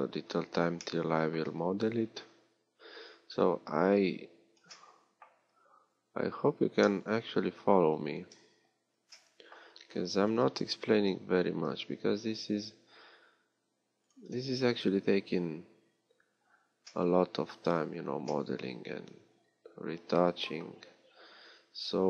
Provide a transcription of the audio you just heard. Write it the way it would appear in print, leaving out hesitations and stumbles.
little time till I will model it. So I hope you can actually follow me, because I'm not explaining very much, because this is actually taking a lot of time, you know, modeling and retouching. So